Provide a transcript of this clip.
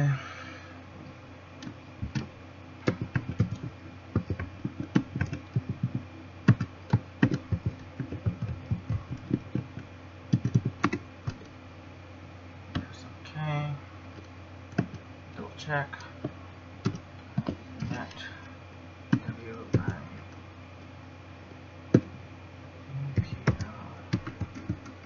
Okay. Double check. Net W9 NPL.